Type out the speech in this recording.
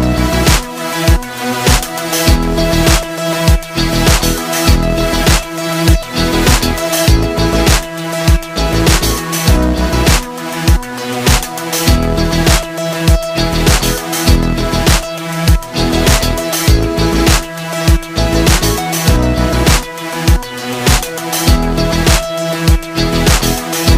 (no speech)